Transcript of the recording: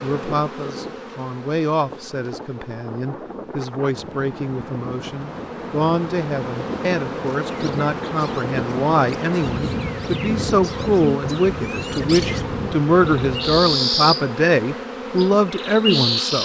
"Your papa's gone way off," said his companion, his voice breaking with emotion. "Gone to heaven." Ed, of course, could not comprehend why anyone could be so cruel and wicked as to wish to murder his darling Papa day, who loved everyone so.